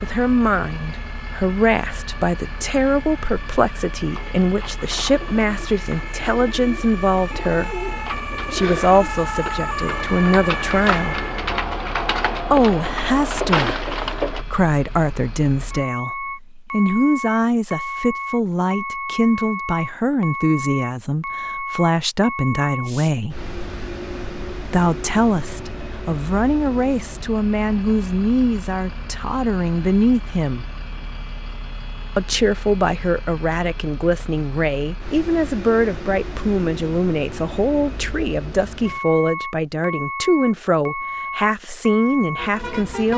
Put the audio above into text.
With her mind harassed by the terrible perplexity in which the shipmaster's intelligence involved her, she was also subjected to another trial. "Oh, Hester!" cried Arthur Dimmesdale, in whose eyes a fitful light kindled by her enthusiasm flashed up and died away. "Thou tellest of running a race to a man whose knees are tottering beneath him." Cheerful by her erratic and glistening ray, even as a bird of bright plumage illuminates a whole tree of dusky foliage by darting to and fro, half seen and half concealed,